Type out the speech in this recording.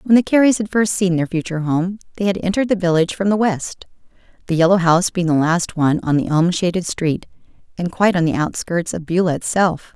When the Careys had first seen their future home, they had entered the village from the west, the yellow house being the last one on the elm-shaded street and quite on the outskirts of Beulah itself.